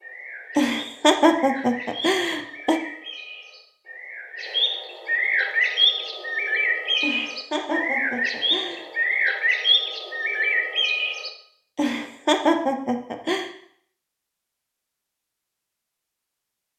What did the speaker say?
(no speech)